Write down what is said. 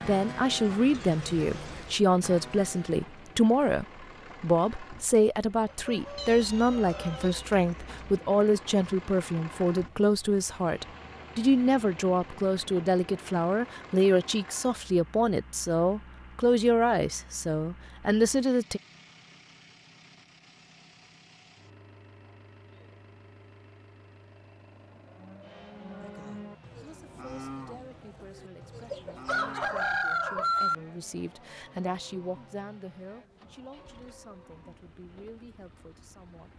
Then I shall read them to you, she answered pleasantly. Tomorrow. Bob, say at about 3. There is none like him for strength, with all his gentle perfume folded close to his heart. Did you never draw up close to a delicate flower, lay your cheek softly upon it, so, close your eyes, so, and listen to the received, and as she walked down the hill, she longed to do something that would be really helpful to someone.